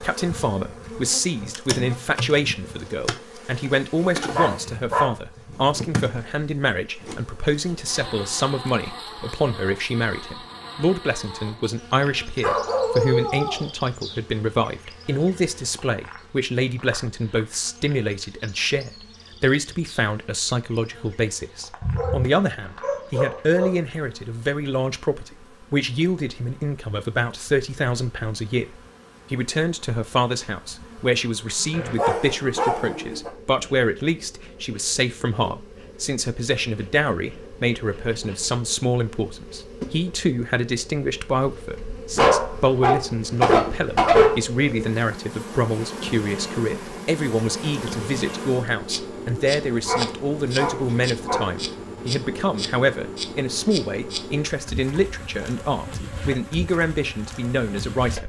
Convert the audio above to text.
Captain Farmer was seized with an infatuation for the girl, and he went almost at once to her father, asking for her hand in marriage and proposing to settle a sum of money upon her if she married him. Lord Blessington was an Irish peer for whom an ancient title had been revived. In all this display, which Lady Blessington both stimulated and shared, there is to be found a psychological basis. On the other hand, he had early inherited a very large property, which yielded him an income of about £30,000 a year. He returned to her father's house, where she was received with the bitterest reproaches, but where at least she was safe from harm, since her possession of a dowry made her a person of some small importance. He too had a distinguished biographer, since Bulwer Lytton's novel Pelham is really the narrative of Brummell's curious career. Everyone was eager to visit Gore House, and there they received all the notable men of the time. He had become, however, in a small way, interested in literature and art, with an eager ambition to be known as a writer.